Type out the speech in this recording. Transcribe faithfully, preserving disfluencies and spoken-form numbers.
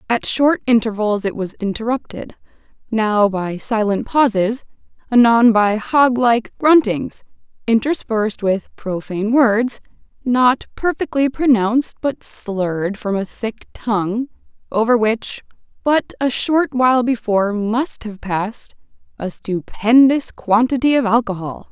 At short intervals it was interrupted, now by silent pauses, anon by hog-like gruntings, interspersed with profane words, not perfectly pronounced but slurred from a thick tongue, over which, but a short while before, must have passed a stupendous quantity of alcohol.